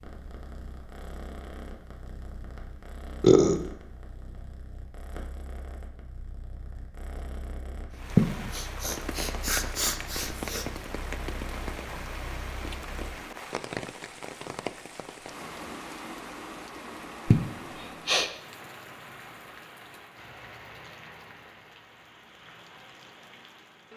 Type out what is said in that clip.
(no speech)